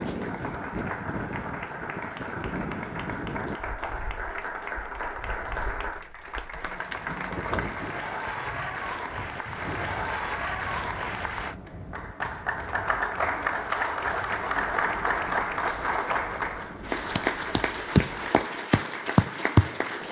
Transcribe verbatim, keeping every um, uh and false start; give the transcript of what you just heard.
(no speech)